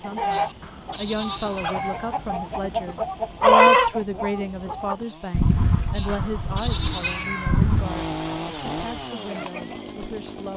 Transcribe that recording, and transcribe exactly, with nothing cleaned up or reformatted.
Sometimes a young fellow would look up from his ledger, or out through the grating of his father's bank, and let his eyes follow Lena Lingard, who passed the window with her slow